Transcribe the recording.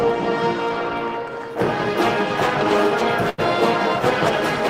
(no speech)